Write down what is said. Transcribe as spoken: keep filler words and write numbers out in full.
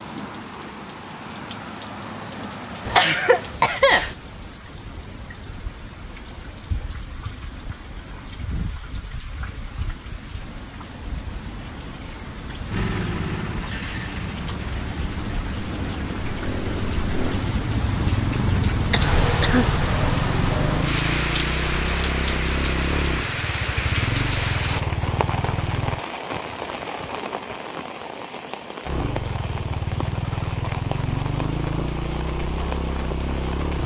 (no speech)